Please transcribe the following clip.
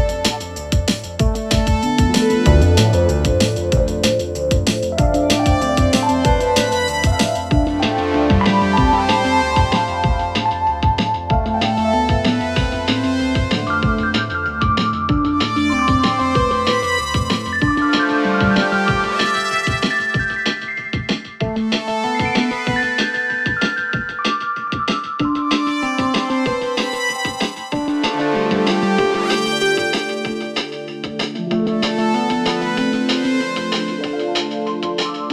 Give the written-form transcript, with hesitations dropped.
(no speech)